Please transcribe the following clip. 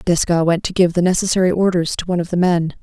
Bisca went to give the necessary orders to one of the men.